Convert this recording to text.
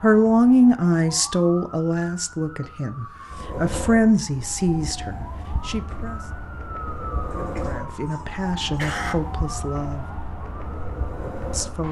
Her longing eyes stole a last look at him. A frenzy seized her. She pressed the photograph in a passion of hopeless love.